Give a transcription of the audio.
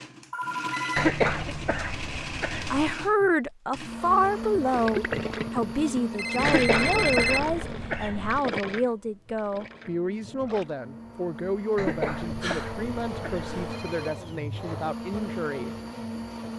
I heard afar below how busy the jolly miller was and how the wheel did go. Be reasonable then. Forego your revenge and send the 3 men's proceeds to their destination without injury.